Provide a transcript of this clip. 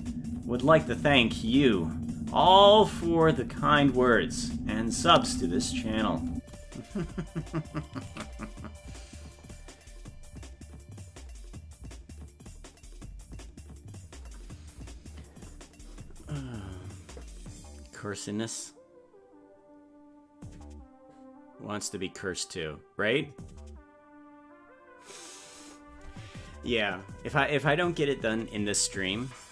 would like to thank you all for the kind words and subs to this channel. Cursiness wants to be cursed too, right? Yeah, if I don't get it done in this stream,